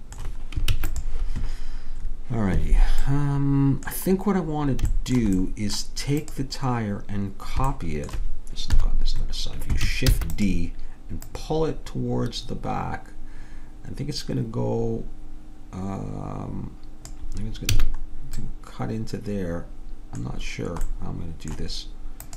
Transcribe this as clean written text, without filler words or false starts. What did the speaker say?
Alrighty, I think what I want to do is take the tire and copy it. This is not a side view. Shift D and pull it towards the back. I think it's going to go. I think it's going to cut into there. I'm not sure how I'm going to do this.